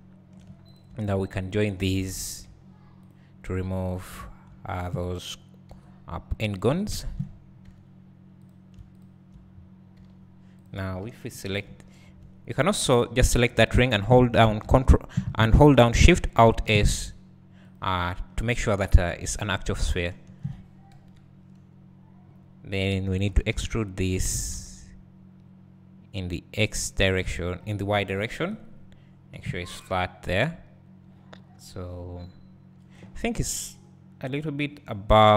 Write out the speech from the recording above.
Now we can join these to remove those endgons. Now if we select, you can also just select that ring and hold down Shift Alt S to make sure that it's an actual sphere. Then we need to extrude this in the X direction, in the Y direction. Make sure it's flat there. So I think it's a little bit above